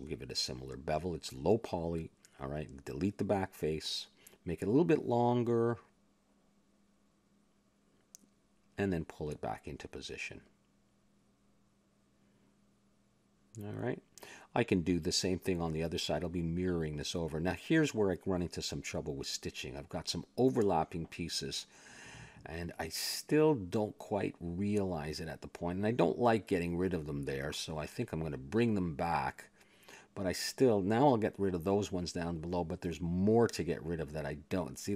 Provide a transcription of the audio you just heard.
We'll give it a similar bevel. It's low poly. All right, delete the back face, make it a little bit longer, and then pull it back into position. All right, I can do the same thing on the other side. I'll be mirroring this over. Now here's where I run into some trouble with stitching. I've got some overlapping pieces, and I still don't quite realize it at the point, and I don't like getting rid of them there, so I think I'm going to bring them back. But now I'll get rid of those ones down below, but there's more to get rid of that I don't. See,